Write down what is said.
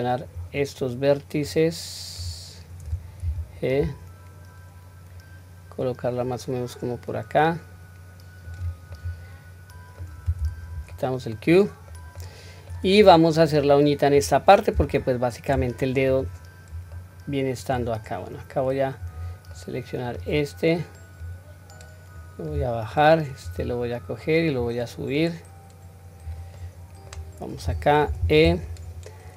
estos vértices, colocarla más o menos como por acá. Quitamos el Q y vamos a hacer la uñita en esta parte, porque pues básicamente el dedo viene estando acá. Bueno, acá voy a seleccionar este, lo voy a bajar, este lo voy a coger y lo voy a subir. Vamos acá,